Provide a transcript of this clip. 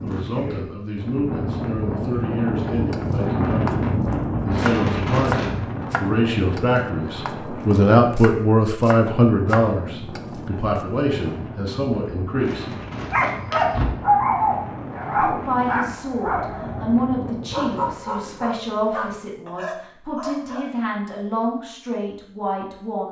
The result of these movements during the 30 years ending in 1900, the Simmons apartment, the ratio of factories, with an output worth $500 to population, has somewhat increased. By his sword, and one of the chiefs, whose special office it was, put into his hand a long, straight, white wand.